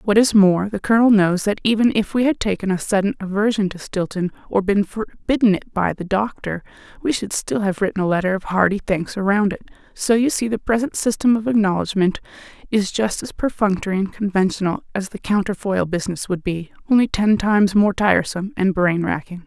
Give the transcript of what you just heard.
What is more, the Colonel knows that even if we had taken a sudden aversion to Stilton or been forbidden it by the doctor, we should still have written a letter of hearty thanks around it. So you see, the present system of acknowledgment is just as perfunctory and conventional as the counterfoil business would be, only 10 times more tiresome and brain-racking.